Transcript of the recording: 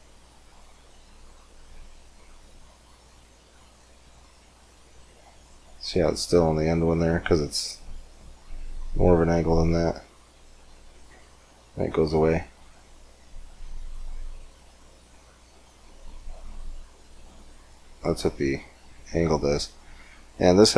See how it's still on the end one there because it's more of an angle than that. And it goes away. That's what the angle does. And this